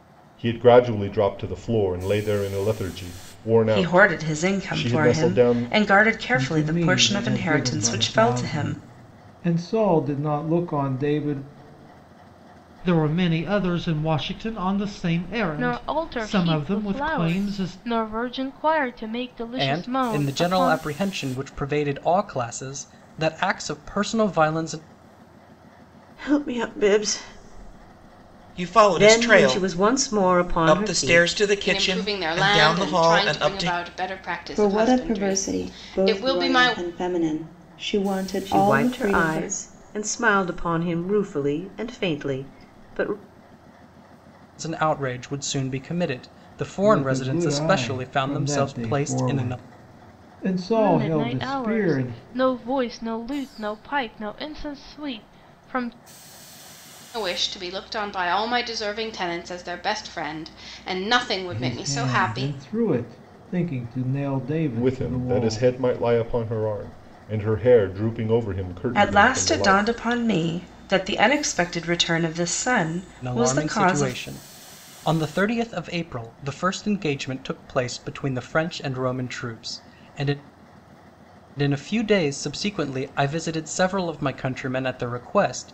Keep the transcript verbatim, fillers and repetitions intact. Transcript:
He had gradually dropped to the floor and lay there in a lethargy, worn out. He hoarded his income she for him down and guarded carefully the portion of inheritance which fell to him. And Saul did not look on David. There were many others in Washington on the same errand, nor altar some of them with flowers, claims as nor virgin choir to make delicious moans. And in the general upon... apprehension which pervaded all classes, that acts of personal violence and... Help me up, Bibbs. You followed then, his trail. Then she was once more upon up her the feet, stairs to the kitchen, and down the hall, and, and up to about a better practice for of what a perversity, both it will be my and feminine. She wanted she all wiped her eyes and smiled upon him ruefully and faintly, but an outrage would soon be committed. The foreign residents especially found themselves placed forward. in an. And Saul held his spear. And... No voice, no lute, no pipe, no incense sweet. From I wish to be looked on by all my deserving tenants as their best friend, and nothing would make me so happy. And threw it, thinking to nail David with him, that his head might lie upon her arm, and her hair drooping over him. At last it dawned upon me that the unexpected return of this son was the cause situation. of... On the thirtieth of April, the first engagement took place between the French and Roman troops, and it in a few days subsequently I visited several of my countrymen at their request,